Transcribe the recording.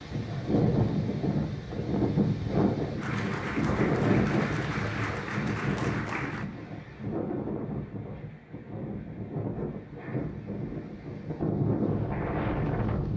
(no speech)